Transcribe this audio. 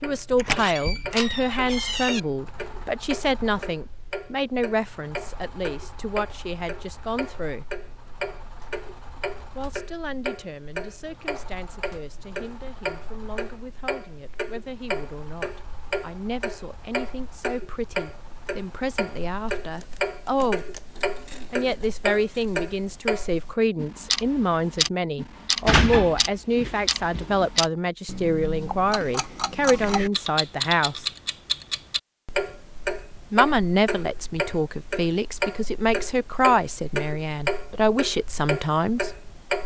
She was still pale, and her hands trembled, but she said nothing, made no reference, at least, to what she had just gone through. While still undetermined, a circumstance occurs to hinder him from longer withholding it, whether he would or not. I never saw anything so pretty. Then presently after, oh! And yet this very thing begins to receive credence in the minds of many, of more as new facts are developed by the magisterial inquiry carried on inside the house. Mama never lets me talk of Felix because it makes her cry, said Marianne, but I wish it sometimes.